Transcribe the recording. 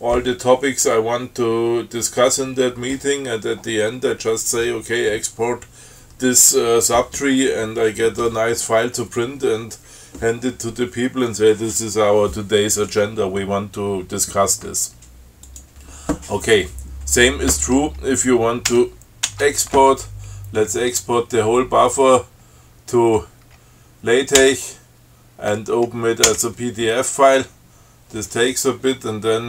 all the topics I want to discuss in that meeting, and at the end I just say, okay, export this subtree, and I get a nice file to print and hand it to the people and say, this is our today's agenda, we want to discuss this. Okay, same is true if you want to export. Let's export the whole buffer to LaTeX and open it as a PDF file. This takes a bit, and then